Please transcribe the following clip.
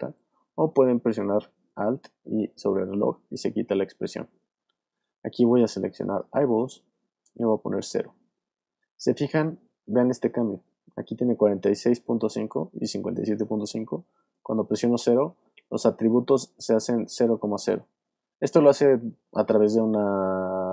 correcta, o pueden presionar Alt y sobre el reloj y se quita la expresión. Aquí voy a seleccionar eyeballs y voy a poner 0. Se fijan, vean este cambio. Aquí tiene 46.5 y 57.5. Cuando presiono 0, los atributos se hacen 0,0. Esto lo hace a través de una